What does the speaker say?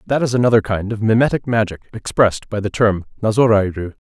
That is another kind of mimetic magic expressed by the term nazorairu.